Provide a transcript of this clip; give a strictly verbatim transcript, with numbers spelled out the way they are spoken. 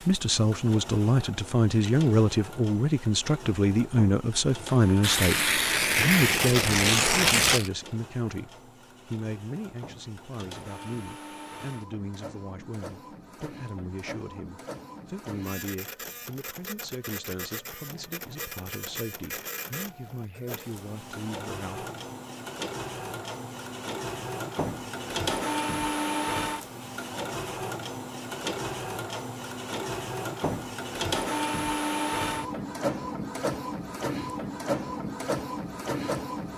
Mister Sultan was delighted to find his young relative already constructively the owner of so fine an estate, one which gave him an important status in the county. He made many anxious inquiries about Mooney and the doings of the White Whale, but Adam reassured him. "Certainly, my dear, in the present circumstances, publicity is a part of safety. May I give my hand to your wife to lead her out?"